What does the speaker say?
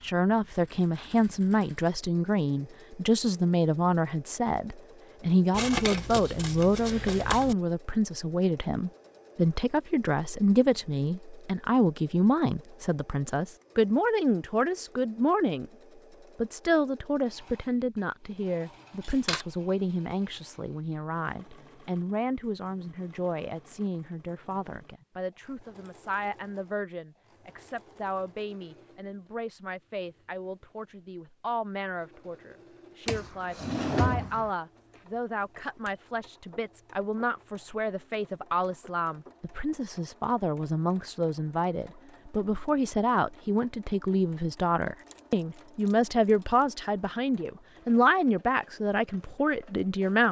Sure enough, there came a handsome knight dressed in green, just as the maid of honor had said, and he got into a boat and rowed over to the island where the princess awaited him. "Then take off your dress and give it to me, and I will give you mine," said the princess. "Good morning, Tortoise, good morning." But still the Tortoise pretended not to hear. The princess was awaiting him anxiously when he arrived, and ran to his arms in her joy at seeing her dear father again. "By the truth of the Messiah and the Virgin, except thou obey me and embrace my faith, I will torture thee with all manner of torture." She replied, "By Allah, though thou cut my flesh to bits, I will not forswear the faith of Al-Islam." The princess's father was amongst those invited, but before he set out, he went to take leave of his daughter. "You must have your paws tied behind you, and lie on your back so that I can pour it into your mouth."